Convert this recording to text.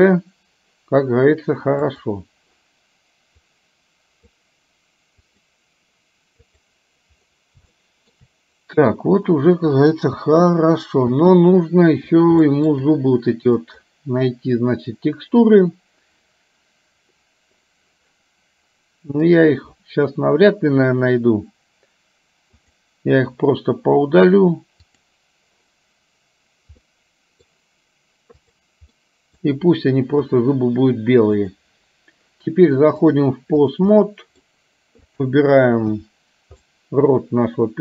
как говорится, хорошо. Так, вот уже, как говорится, хорошо. Но нужно еще ему зубы вот эти вот найти, значит, текстуры. Но я их сейчас навряд ли, наверное, найду. Я их просто поудалю. И пусть они просто зубы будут белые. Теперь заходим в Pose Mode. Выбираем рот нашего